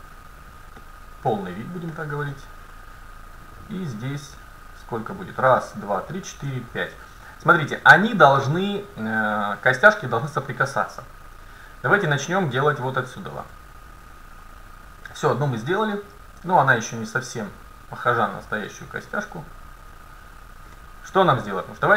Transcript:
полный вид, будем так говорить. И здесь сколько будет? 1, 2, 3, 4, 5. Смотрите, они должны, костяшки должны соприкасаться. Давайте начнем делать вот отсюда. Все, одну мы сделали. Но она еще не совсем похожа на настоящую костяшку. Что нам сделать?